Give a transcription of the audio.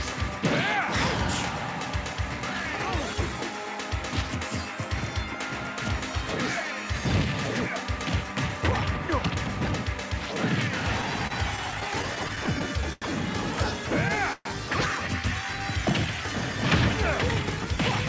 (no speech)